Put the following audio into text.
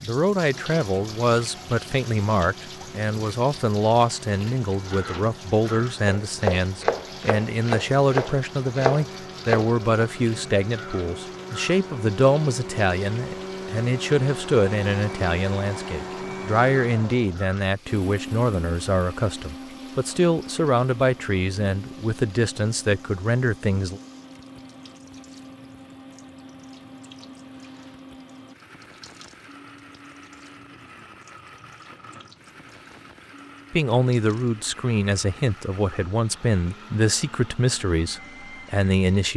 The road I traveled was but faintly marked, and was often lost and mingled with the rough boulders and the sands, and in the shallow depression of the valley there were but a few stagnant pools. The shape of the dome was Italian, and it should have stood in an Italian landscape, drier indeed than that to which northerners are accustomed, but still surrounded by trees and with a distance that could render things keeping only the rude screen as a hint of what had once been the secret mysteries and the initiation.